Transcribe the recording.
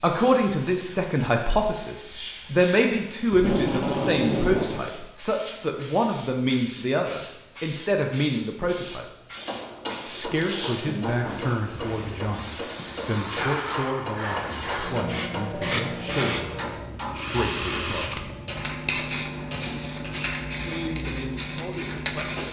According to this second hypothesis, there may be two images of the same prototype, such that one of them means the other, instead of meaning the prototype. Scarce with his back turned toward the giant, then the short sword of the lion flashed on his shoulder, greatly